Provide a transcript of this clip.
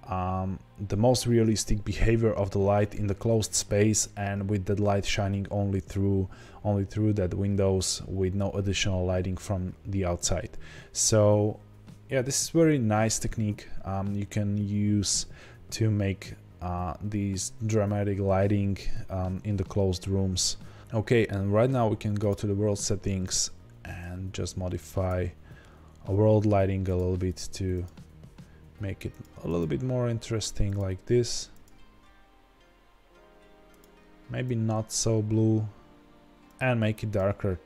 the most realistic behavior of the light in the closed space, and with the light shining only through that windows with no additional lighting from the outside. So yeah, this is very nice technique you can use to make these dramatic lighting in the closed rooms. Okay, and right now we can go to the world settings and just modify a world lighting a little bit to make it a little bit more interesting, like this. Maybe not so blue, and make it darker